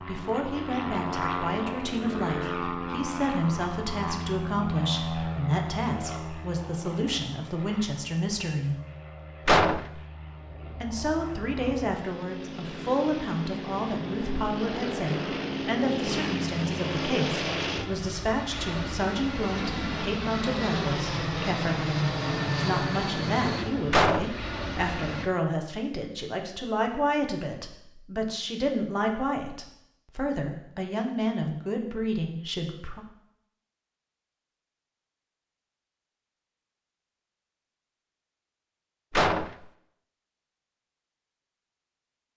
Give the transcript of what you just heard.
Before he went back to the quiet routine of life, he set himself a task to accomplish, and that task was the solution of the Winchester mystery. And so, 3 days afterwards, a full account of all that Ruth Hogwood had said, and of the circumstances of the case, was dispatched to Sergeant Blunt, Cape Mounted Rifles, Kaffir. There's not much in that, you would say. After a girl has fainted, she likes to lie quiet a bit. But she didn't lie quiet. Further, a young man of good breeding should